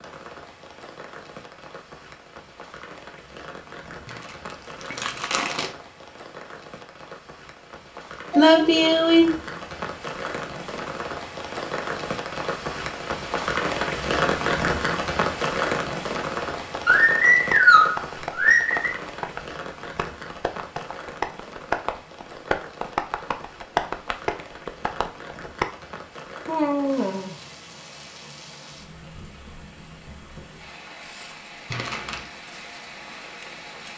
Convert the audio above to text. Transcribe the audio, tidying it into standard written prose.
Love you.